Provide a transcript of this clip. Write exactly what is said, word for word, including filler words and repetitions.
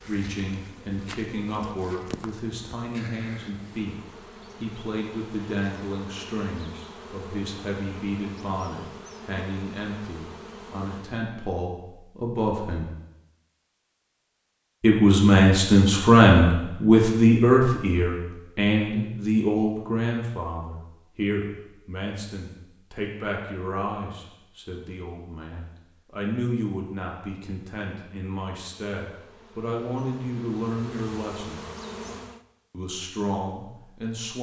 Reaching and kicking upward with his tiny hands and feet, he played with the dangling strings of his heavy beaded bonnet hanging empty on a tent pole above him. It was Manstin's friend with the earth ear and the old grandfather. "Here, Manstin, take back your eyes," said the old man. "I knew you would not be content in my stead, but I wanted you to learn your lesson." He was strong and swung